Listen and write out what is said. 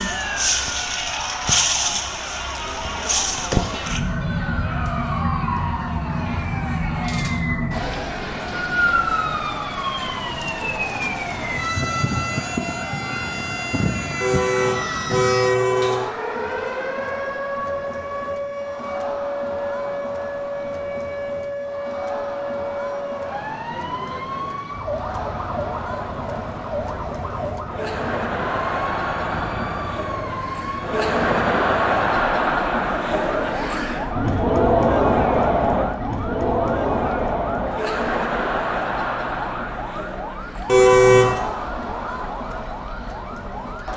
(no speech)